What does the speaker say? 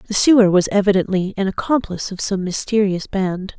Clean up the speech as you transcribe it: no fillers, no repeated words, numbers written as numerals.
The sewer was evidently an accomplice of some mysterious band.